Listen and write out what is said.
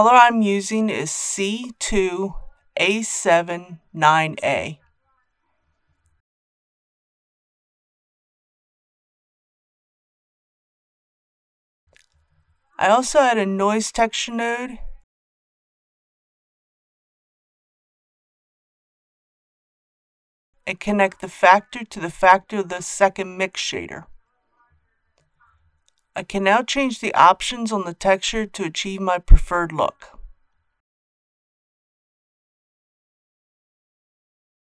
The color I'm using is C2A79A. I also add a noise texture node and connect the factor to the factor of the second mix shader. I can now change the options on the texture to achieve my preferred look.